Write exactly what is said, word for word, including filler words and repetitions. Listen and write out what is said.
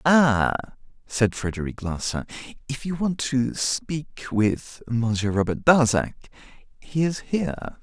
"Ah," said Frederic Larsan, "if you want to speak with Monsieur Robert Darzac, he is here."